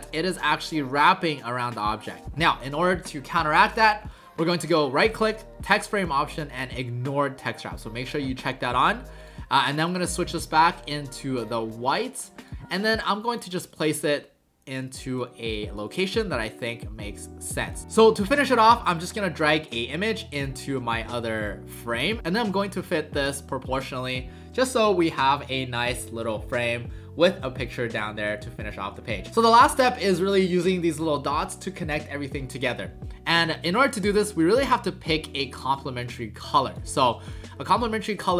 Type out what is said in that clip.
it is actually wrapping around the object. Now, in order to counteract that, we're going to go right click, text frame option, and ignore text wrap. So make sure you check that on. And then I'm going to switch this back into the white. And then I'm going to just place it into a location that I think makes sense. So to finish it off, I'm just going to drag an image into my other frame. And then I'm going to fit this proportionally just so we have a nice little frame with a picture down there to finish off the page. So the last step is really using these little dots to connect everything together. And in order to do this, we really have to pick a complementary color. So a complementary color